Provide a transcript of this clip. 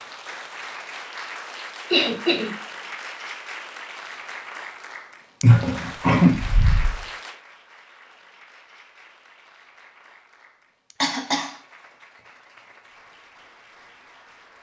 (no speech)